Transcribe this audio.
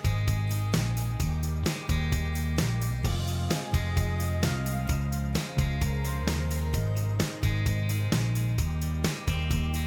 (no speech)